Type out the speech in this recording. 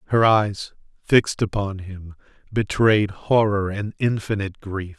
Her eyes, fixed upon him, betrayed horror and infinite grief.